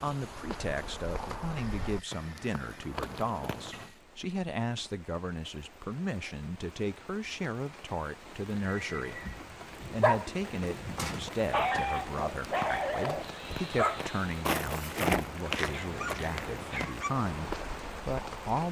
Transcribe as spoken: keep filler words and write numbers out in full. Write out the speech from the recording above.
On the pretext of wanting to give some dinner to her dolls, she had asked the governess's permission to take her share of tart to the nursery, and had taken it instead to her brother. He kept turning down and trying to look at his little jacket from behind, but all